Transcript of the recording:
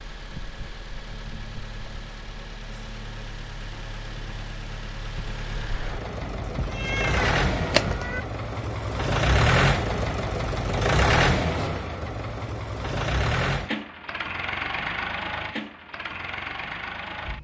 (no speech)